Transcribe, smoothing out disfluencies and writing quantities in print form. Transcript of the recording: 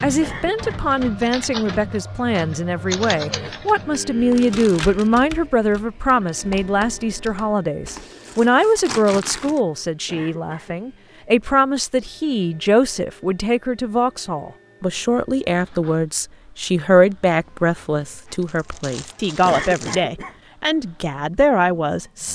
As if bent upon advancing Rebecca's plans in every way, what must Amelia do but remind her brother of a promise made last Easter holidays? "When I was a girl at school," said she, laughing, "a promise that he, Joseph, would take her to Vauxhall." But shortly afterwards, she hurried back breathless to her place. Tea gollop every day. And gad, there I was,